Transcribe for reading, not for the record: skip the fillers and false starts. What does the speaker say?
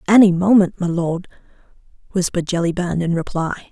"Any moment, my lord," whispered Jellyband in reply.